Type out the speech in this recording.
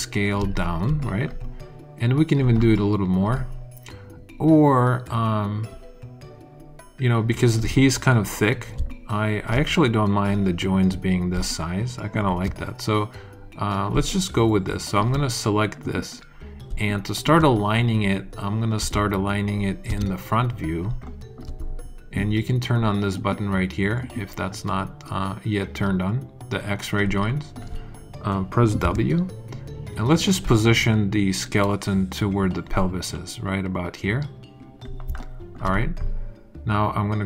scale down, right? And we can even do it a little more. Or, you know, because he's kind of thick, I actually don't mind the joins being this size. I kind of like that. So let's just go with this. So I'm going to select this. And to start aligning it, I'm going to start aligning it in the front view. And you can turn on this button right here if that's not yet turned on, the X-ray joins. Press W. And let's just position the skeleton to where the pelvis is, right about here. All right. Now I'm going to